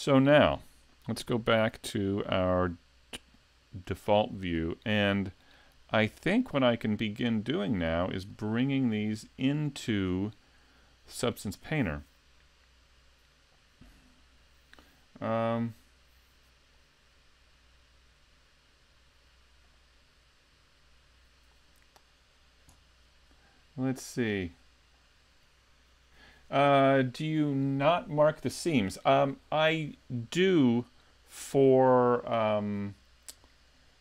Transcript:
So now, let's go back to our default view, and I think what I can begin doing now is bringing these into Substance Painter. Let's see. Do you not mark the seams? I do for